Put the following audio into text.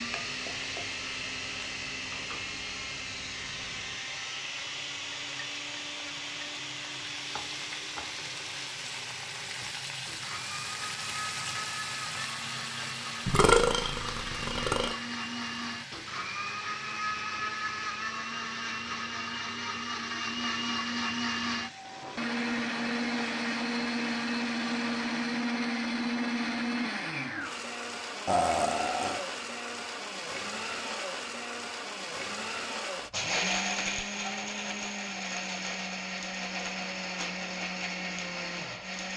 (no speech)